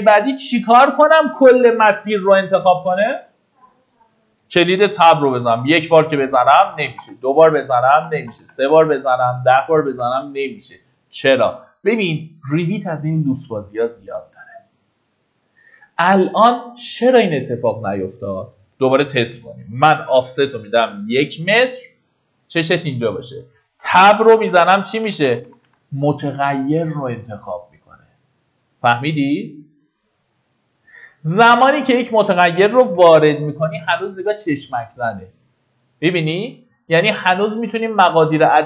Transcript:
بعدی چیکار کنم کل مسیر رو انتخاب کنه؟ کلید تب رو بزنم. یک بار که بزنم نمیشه، دو بار بزنم نمیشه، سه بار بزنم، 10 بار بزنم نمیشه. چرا؟ ببین ریویت از این دوستبازی ها زیاد داره. الان چرا این اتفاق نیفتاد؟ دوباره تست کنیم. من آفست رو میدم 1 متر، چشت اینجا باشه. تب رو میزنم چی میشه؟ متغیر رو انتخاب میکنه. فهمیدی؟ زمانی که یک متغیر رو وارد میکنی هنوز دیگه چشمک زنه. ببینی؟ یعنی هنوز میتونیم مقادیر